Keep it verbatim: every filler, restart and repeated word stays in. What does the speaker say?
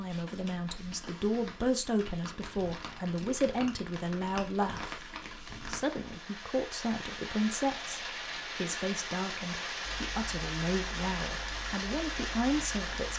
over the mountains, the door burst open as before, and the wizard entered with a loud laugh. Suddenly he caught sight of the princess. His face darkened, he uttered a low growl, and one of the iron circlets